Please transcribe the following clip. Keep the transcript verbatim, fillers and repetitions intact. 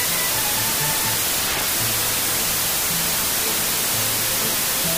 (no speech)